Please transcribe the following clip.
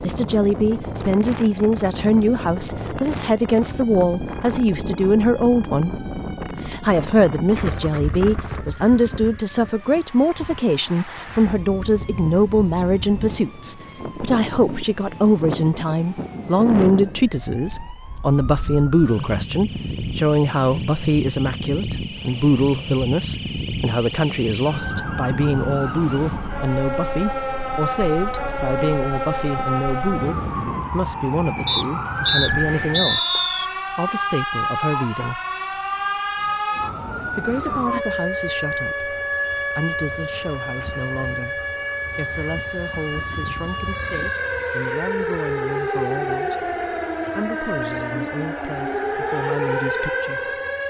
Mr. Jellyby spends his evenings at her new house with his head against the wall, as he used to do in her old one. I have heard that Mrs. Jellyby was understood to suffer great mortification from her daughter's ignoble marriage and pursuits, but I hope she got over it in time. Long-winded treatises on the Buffy and Boodle question, showing how Buffy is immaculate and Boodle villainous, and how the country is lost by being all Boodle and no Buffy, or saved by being all Buffy and no Boodle, must be one of the two, and cannot be anything else, are the staple of her reading. The greater part of the house is shut up, and it is a show house no longer, yet Sylvester holds his shrunken state in the long drawing-room for all that, and reposes in his old place before my lady's picture.